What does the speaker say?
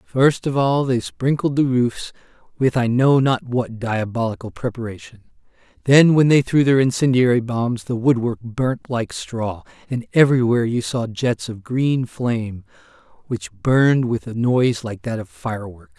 First of all, they sprinkled the roofs with I know not what diabolical preparation. Then, when they threw their incendiary bombs, the woodwork burnt like straw, and everywhere you saw jets of green flame, which burned with a noise like that of fireworks.